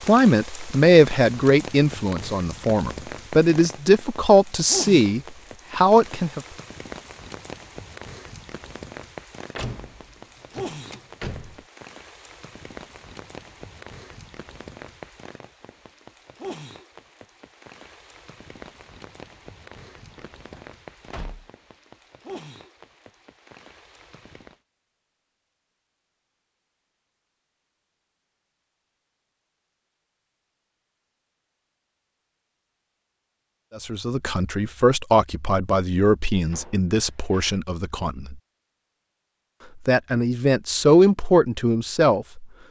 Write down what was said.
Climate may have had great influence on the former, but it is difficult to see how it can have of the country first occupied by the Europeans in this portion of the continent. That an event so important to himself,